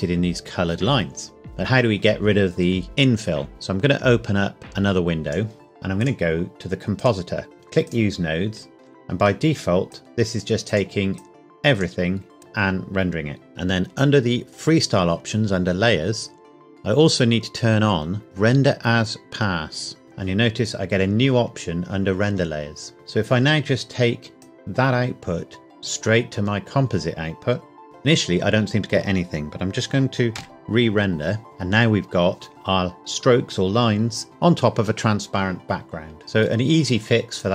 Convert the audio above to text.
in these colored lines. But how do we get rid of the infill? So I'm going to open up another window and I'm going to go to the compositor, click use nodes. And by default, this is just taking everything and rendering it. And then under the freestyle options under layers, I also need to turn on render as pass. And you notice I get a new option under render layers. So if I now just take that output straight to my composite output, initially I don't seem to get anything, but I'm just going to re-render, and now we've got our strokes or lines on top of a transparent background. So an easy fix for that